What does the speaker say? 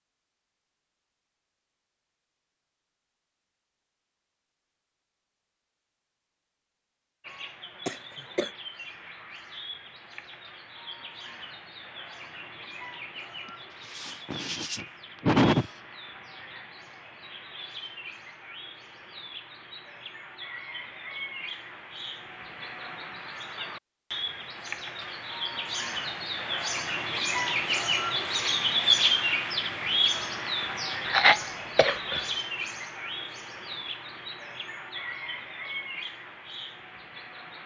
(no speech)